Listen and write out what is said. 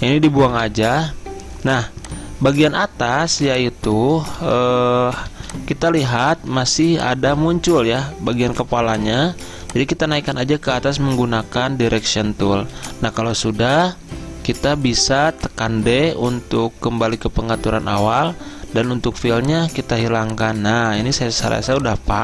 Ini dibuang aja. Nah, bagian atas yaitu kita lihat masih ada muncul ya bagian kepalanya. Jadi kita naikkan aja ke atas menggunakan direction tool. Nah, kalau sudah, kita bisa tekan D untuk kembali ke pengaturan awal, dan untuk filenya kita hilangkan. Nah, ini saya rasa udah pas.